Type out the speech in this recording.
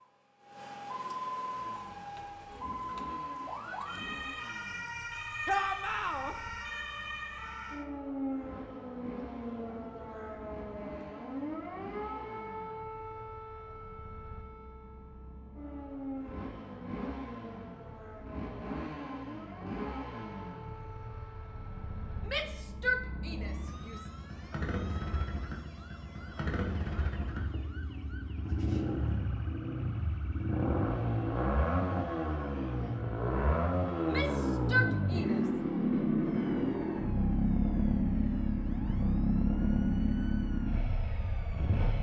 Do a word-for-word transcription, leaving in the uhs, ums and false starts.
Come on! Mister Penis, you... Mister Penis.